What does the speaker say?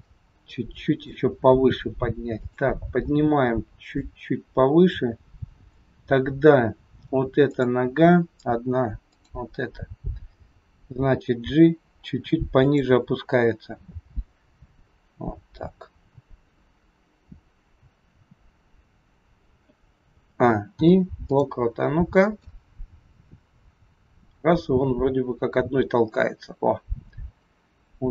Чуть-чуть еще повыше поднять. Так, поднимаем чуть-чуть повыше. Тогда вот эта нога, одна, вот эта, значит G чуть-чуть пониже опускается. Вот так. И локоть. А ну-ка. Раз, он вроде бы как одной толкается. О.